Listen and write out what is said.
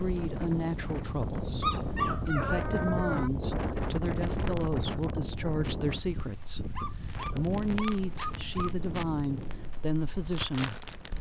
breed unnatural troubles. Infected minds, to their deaf pillows, will discharge their secrets. More needs she the divine than the physician.